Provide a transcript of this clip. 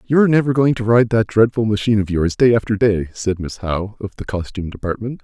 "You're never going to ride that dreadful machine of yours day after day," said Miss Howe of the costume department.